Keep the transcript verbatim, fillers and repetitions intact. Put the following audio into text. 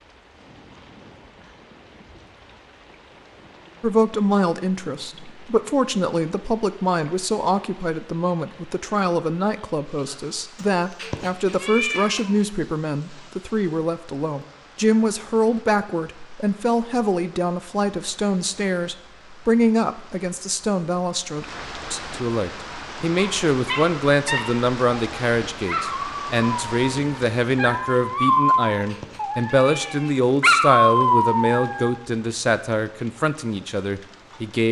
Provoked a mild interest, but fortunately the public mind was so occupied at the moment with the trial of a nightclub hostess that, after the first rush of newspapermen, the three were left alone. Jim was hurled backward and fell heavily down a flight of stone stairs, bringing up against a stone balustrade. Too late. He made sure with one glance of the number on the carriage gate, and, raising the heavy knocker of beaten iron, embellished in the old style with a male goat and a satyr confronting each other, he gave